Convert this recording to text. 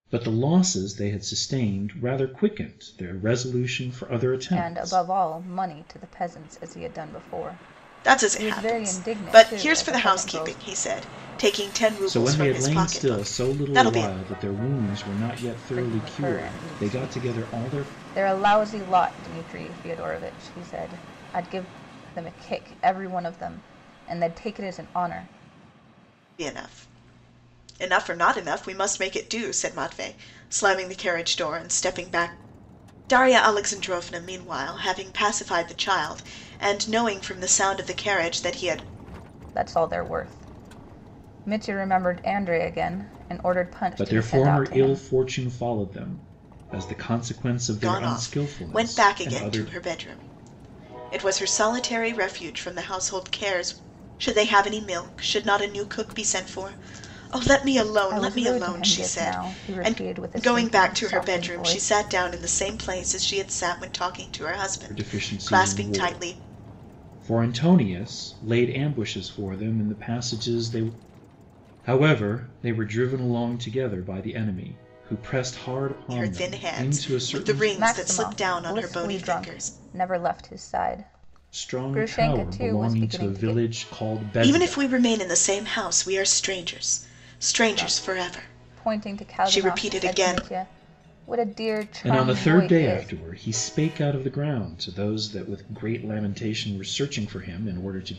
But the losses they had sustained rather quickened their resolution for other attempts. And above all, money to the peasants as he had done before. That's as it happens. But here's for the housekeeping, he said, taking 10 rubles from his pocketbook. So when they had lain still so little a while that their wounds were not yet thoroughly cured, they got together all their... They're a lousy lot, Dmitri Fyodorovich, he said. I'd give them a kick, every one of them, and they'd take it as an honor. Be enough. Enough or not enough, we must make it do, said Matvey, slamming the carriage door and stepping back. Darya Alexandrovna, meanwhile, having pacified the child, and knowing from the sound of the carriage that he had... That's all they're worth. Mitya remembered Andrei again, and ordered Punch to be sent out to him. But their former ill fortune followed them, as the consequence of their unskillfulness. Went back again to her bedroom. It was her solitary refuge from the household cares. Should they have any milk? Should not a new cook be sent for? Oh, let me alone, she said. And going back to her bedroom, she sat down in the same place as she had sat when talking to her husband, clasping tightly. For Antonius laid ambushes for them in the passages they... However, they were driven along together by the enemy, who pressed hard upon her thin hands, into a certain... with the rings that slipped down on her bony fingers. Never left his side. Strong tower belonging to a village called Bedza. Even if we remain in the same house, we are strangers. Strangers forever. Pointing to Kalganov, she repeated again. What a dear, and on the third day afterward, he spake out of the ground to those that with great lamentation were searching for him in order to